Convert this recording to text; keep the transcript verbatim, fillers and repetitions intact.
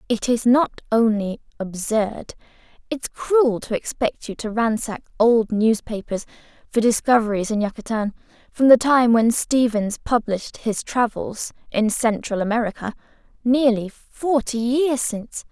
It is not only absurd, it's cruel to expect you to ransack old newspapers for discoveries in Yucatan from the time when Stevens published his travels in Central America, nearly forty years since.